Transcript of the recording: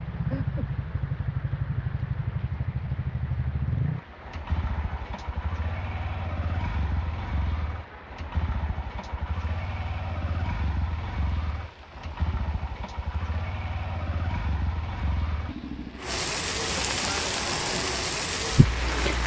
(no speech)